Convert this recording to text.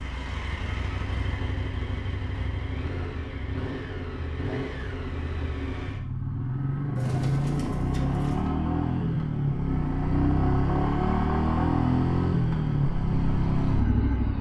(no speech)